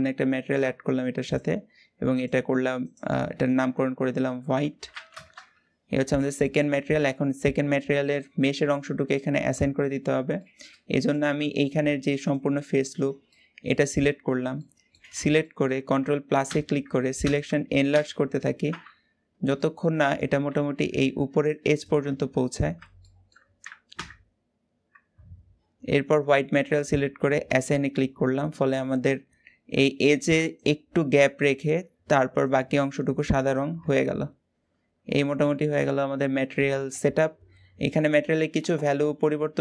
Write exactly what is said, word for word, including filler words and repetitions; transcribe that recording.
একটা material add করলাম এটার সাথে এবং এটা করলাম এটার নামকরণ করে দিলাম হোয়াইট। এই হচ্ছে আমাদের সেকেন্ড ম্যাটেরিয়াল। এখন সেকেন্ড ম্যাটেরিয়ালের মেশের অংশটুকু এখানে অ্যাসাইন করে দিতে হবে। এই জন্য আমি এইখানের যে সম্পূর্ণ ফেস লুক এটা সিলেক্ট করলাম, সিলেক্ট করে কন্ট্রোল প্লাসে ক্লিক করে সিলেকশন এনলার্জ করতে থাকি যতক্ষণ না এটা মোটামুটি এই উপরের এজ পর্যন্ত পৌঁছায়। এরপর হোয়াইট ম্যাটেরিয়াল সিলেক্ট করে অ্যাসাইনে ক্লিক করলাম, ফলে আমাদের এই এজে একটু গ্যাপ রেখে তারপর বাকি অংশটুকু সাদা রং হয়ে গেল। এই মোটামুটি হয়ে গেল আমাদের ম্যাটেরিয়াল সেটআপ। এখানে ম্যাটেরিয়ালে কিছু ভ্যালু পরিবর্তন